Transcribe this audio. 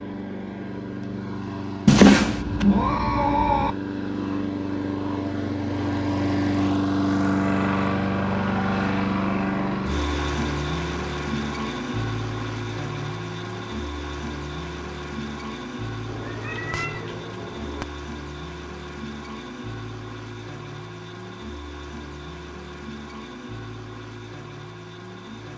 (no speech)